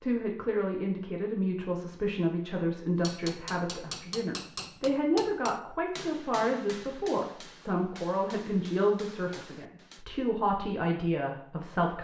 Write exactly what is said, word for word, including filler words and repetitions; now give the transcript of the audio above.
two had clearly indicated a mutual suspicion of each other's industrious habits after dinner. They had never got quite so far as this before. Some quarrel had congealed the surface again. Too haughty idea of self